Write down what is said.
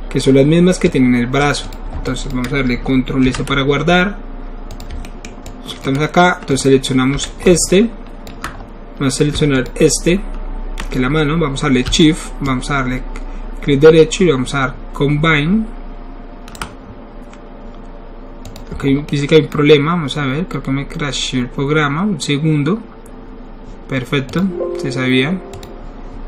que son las mismas que tienen el brazo. Entonces vamos a darle control S para guardar, soltamos acá, entonces seleccionamos este, vamos a seleccionar este que es la mano, vamos a darle Shift, vamos a darle clic derecho y vamos a dar Combine. Okay, dice que hay un problema, vamos a ver, creo que me crashó el programa, un segundo. Perfecto, se sabía.